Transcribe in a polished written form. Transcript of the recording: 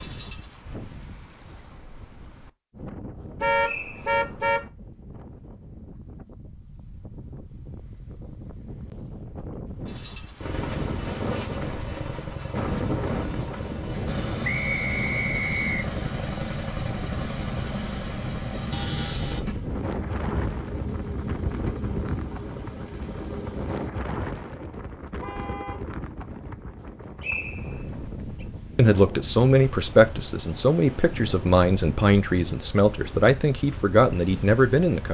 Had looked at so many prospectuses and so many pictures of mines and pine trees and smelters that I think he'd forgotten that he'd never been in the country.